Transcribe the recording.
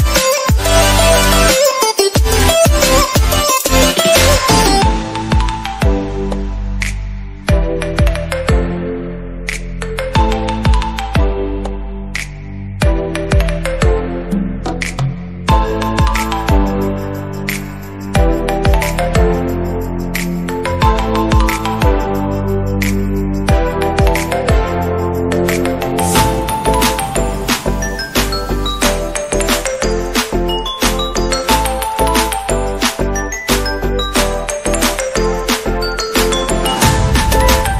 (no speech)